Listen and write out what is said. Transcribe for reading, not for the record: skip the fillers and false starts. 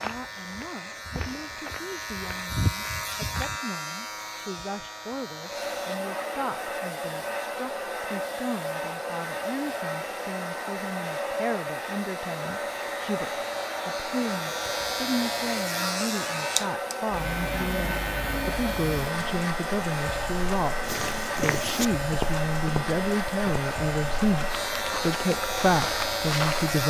Pa and Ma had moved to tease the young man, except one, who rushed forward and was stopped as though struck to stone by Father Anselm saying to him in a terrible undertone, "Hubert, a plume of sudden flame immediately shot far into the air. The big girl chained the governess to a rock, and she has remained in deadly terror ever since. So kept fast for me to devour."